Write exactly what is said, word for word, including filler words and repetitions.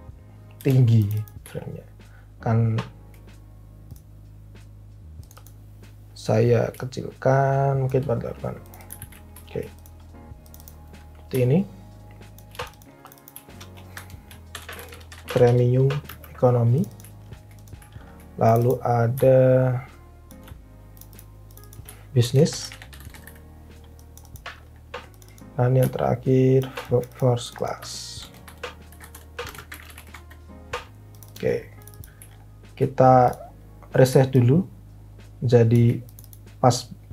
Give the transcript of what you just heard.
tinggi framenya. Kan saya kecilkan mungkin empat puluh delapan. Oke, seperti ini. Premium ekonomi, lalu ada bisnis, dan yang terakhir first class. Oke, kita reset dulu jadi pas